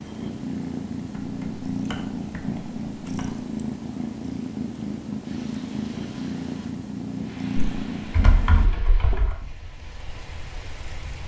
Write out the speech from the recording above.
(no speech)